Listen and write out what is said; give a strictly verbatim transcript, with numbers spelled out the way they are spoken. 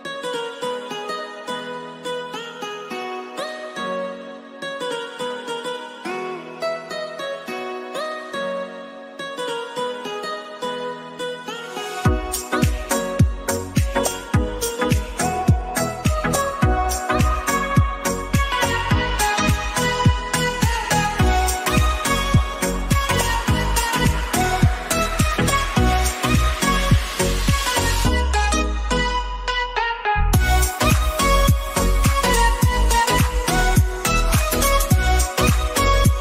(no speech)